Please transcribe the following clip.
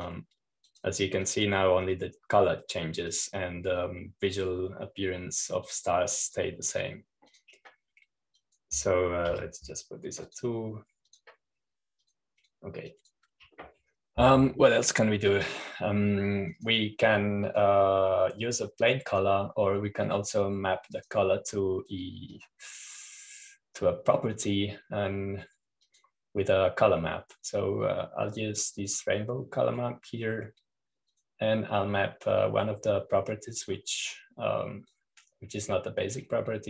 As you can see now, only the color changes and visual appearance of stars stay the same. So let's just put this at 2. Okay. What else can we do? We can use a plain color, or we can also map the color to a property and with a color map. So I'll use this rainbow color map here, and I'll map one of the properties which is not a basic property.